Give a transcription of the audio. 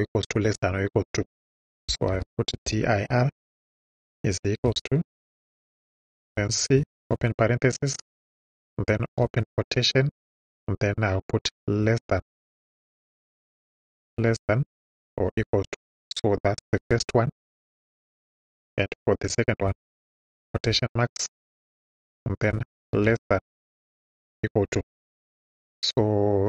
equals to less than or equal to. So I put dir is equals to, then C, open parenthesis, then open quotation, then I'll put less than or equal to. So that's the first one. And for the second one, quotation marks, and then less than equal to. So